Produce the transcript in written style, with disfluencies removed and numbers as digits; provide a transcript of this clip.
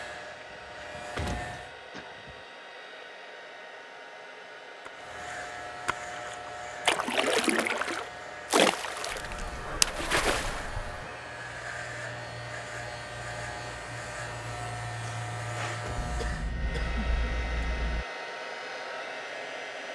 (no speech)